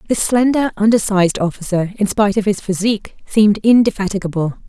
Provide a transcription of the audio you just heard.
The slender, undersized officer, in spite of his physique, seemed indefatigable.